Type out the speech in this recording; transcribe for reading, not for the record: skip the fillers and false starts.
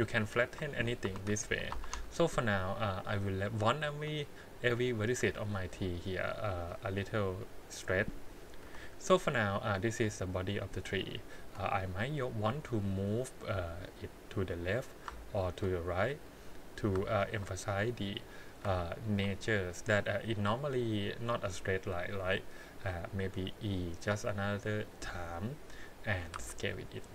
you can flatten anything this way. So for now, I will let every vertex of my tree here a little straight. So for now, this is the body of the tree. I might want to move it to the left or to the right to emphasize the natures that it normally not a straight line, right? Maybe just another time and scale with it.